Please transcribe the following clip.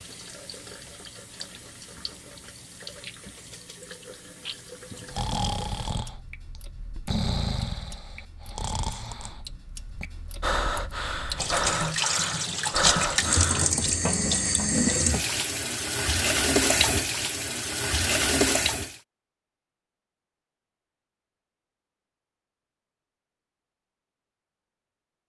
(no speech)